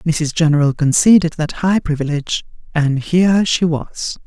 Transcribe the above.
Mrs. General conceded that high privilege, and here she was.